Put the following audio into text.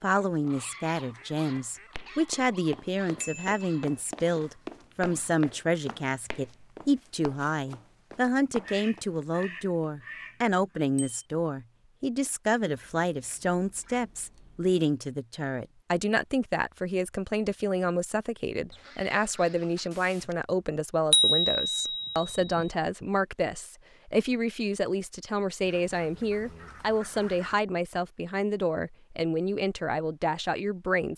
Following the scattered gems, which had the appearance of having been spilled from some treasure casket heaped too high, the hunter came to a low door, and opening this door, he discovered a flight of stone steps leading to the turret. I do not think that, for he has complained of feeling almost suffocated, and asked why the Venetian blinds were not opened as well as the windows. Well, said Dantes, mark this. If you refuse at least to tell Mercedes I am here, I will someday hide myself behind the door, and when you enter I will dash out your brains